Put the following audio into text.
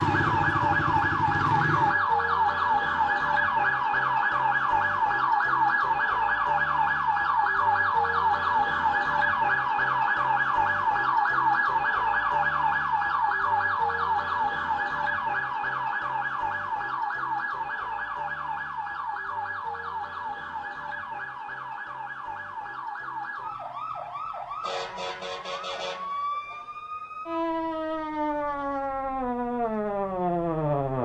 (no speech)